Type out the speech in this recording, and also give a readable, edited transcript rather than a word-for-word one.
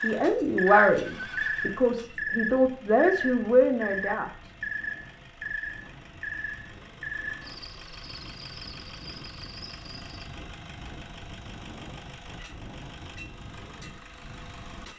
He only worried because he thought those who were no doubt